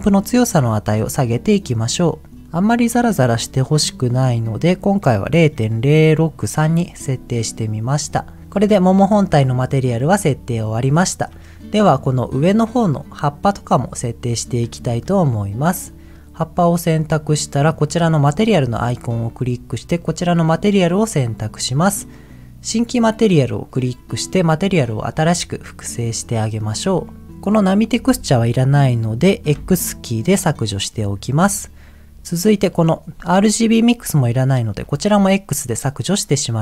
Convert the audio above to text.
ップの強さの値を下げていきましょう。あんまりザラザラしてほしくないので、今回は 0.063 に設定してみました。これで桃本体のマテリアルは設定終わりました。ではこの上の方の葉っぱとかも設定していきたいと思います。葉っぱを選択したらこちらのマテリアルのアイコンをクリックしてこちらのマテリアルを選択します。新規マテリアルをクリックしてマテリアルを新しく複製してあげましょう。この波テクスチャはいらないので X キーで削除しておきます。続いてこの RGB ミックスもいらないのでこちらも X で削除してしまいます。